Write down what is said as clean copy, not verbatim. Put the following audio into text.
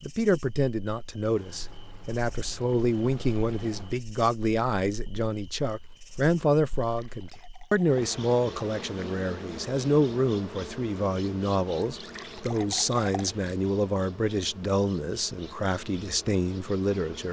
But Peter pretended not to notice, and after slowly winking one of his big goggly eyes at Johnny Chuck, Grandfather Frog continued. The ordinary small collection of rarities has no room for 3-volume novels, those signs manual of our British dullness and crafty disdain for literature.